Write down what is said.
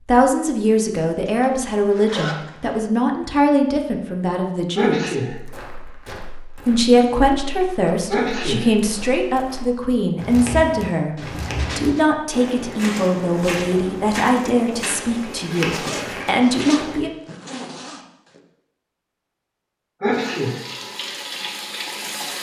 Thousands of years ago, the Arabs had a religion that was not entirely different from that of the Jews. When she had quenched her thirst, she came straight up to the queen and said to her, "Do not take it evil, noble lady, that I dare to speak to you, and do not be